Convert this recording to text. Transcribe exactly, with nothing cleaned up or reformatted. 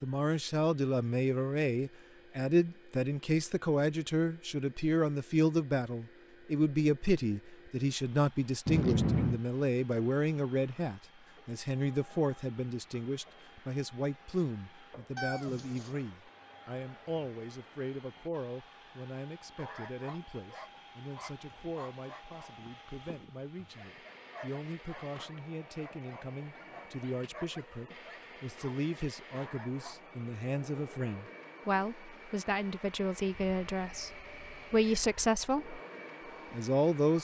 The Maréchal de la Meilleraie added that in case the coadjutor should appear on the field of battle, it would be a pity that he should not be distinguished in the mêlée by wearing a red hat, as Henry the Fourth had been distinguished by his white plume at the battle of Ivry. I am always afraid of a quarrel when I am expected at any place, and when such a quarrel might possibly prevent my reaching it. The only precaution he had taken in coming to the archbishopric was to leave his arquebuse in the hands of a friend. Well, was that individual's eager address? Were you successful? As all those